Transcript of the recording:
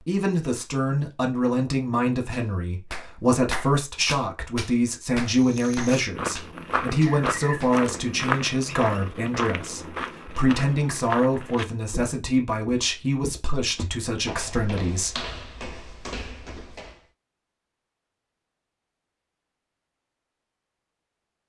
Even the stern, unrelenting mind of Henry was at first shocked with these sanguinary measures, and he went so far as to change his garb and dress, pretending sorrow for the necessity by which he was pushed to such extremities.